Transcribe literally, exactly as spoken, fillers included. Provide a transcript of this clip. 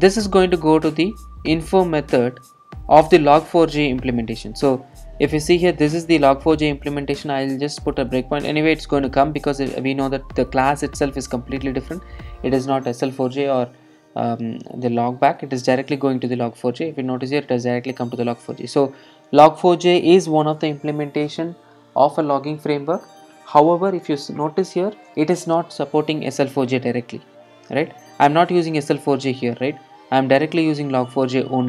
this is going to go to the info method of the log four j implementation. So if you see here, this is the log four j implementation. I'll just put a breakpoint. Anyway, it's going to come because it, we know that the class itself is completely different. It is not S L four j or um, the logback. It is directly going to the log four j. If you notice here, it has directly come to the log four j. So log four j is one of the implementation of a logging framework. However, if you notice here, it is not supporting S L four j directly, right? I'm not using S L four j here, right? I'm directly using log four j only.